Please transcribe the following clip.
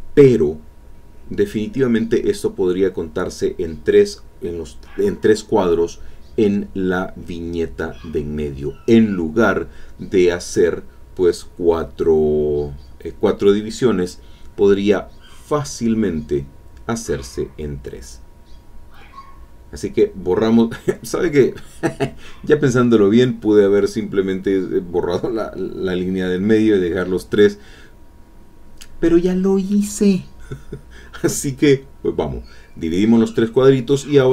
pero definitivamente esto podría contarse en tres cuadros en la viñeta de en medio, en lugar de hacer pues cuatro divisiones. Podría fácilmente hacerse en 3. Así que borramos. ¿Sabe qué? Ya pensándolo bien, pude haber simplemente borrado la línea del medio y dejar los 3, pero ya lo hice. Así que pues vamos, dividimos los 3 cuadritos y ahora